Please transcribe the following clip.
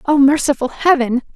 Oh, merciful heaven!